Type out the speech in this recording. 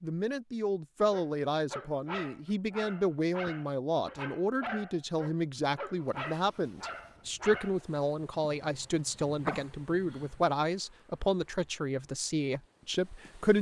The minute the old fellow laid eyes upon me, he began bewailing my lot and ordered me to tell him exactly what had happened. Stricken with melancholy, I stood still and began to brood, with wet eyes, upon the treachery of the sea. Ship couldn't